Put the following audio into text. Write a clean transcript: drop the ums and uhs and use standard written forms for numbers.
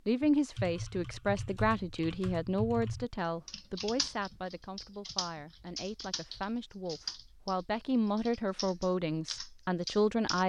Leaving his face to express the gratitude he had no words to tell, the boy sat by the comfortable fire and ate like a famished wolf, while Becky muttered her forebodings and the children eyed